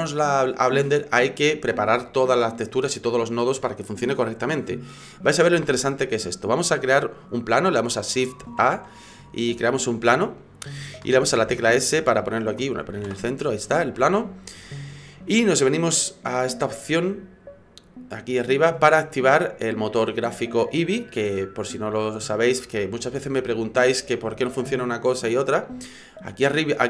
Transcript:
a Blender hay que preparar todas las texturas y todos los nodos para que funcione correctamente. Vais a ver lo interesante que es esto. Vamos a crear un plano, le damos a Shift A y creamos un plano. Y le damos a la tecla S para ponerlo aquí, bueno, poner en el centro, ahí está el plano. Y nos venimos a esta opción aquí arriba para activar el motor gráfico Eevee, que por si no lo sabéis, que muchas veces me preguntáis que por qué no funciona una cosa y otra. Aquí arriba,